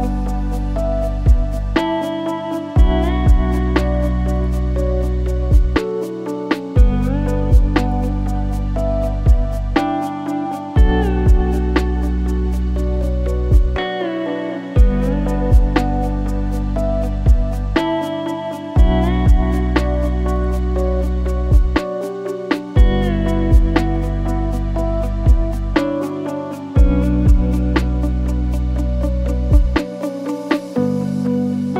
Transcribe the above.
(no speech)